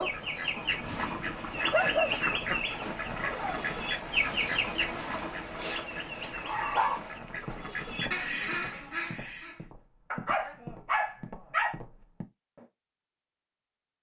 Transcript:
(no speech)